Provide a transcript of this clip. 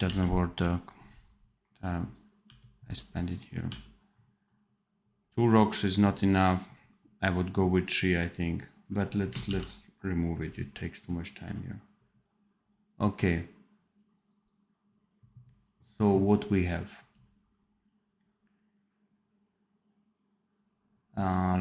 doesn't work the time I spend it here. 2 rocks is not enough. I would go with 3, I think, but let's remove it. It takes too much time here. Okay, so what we have,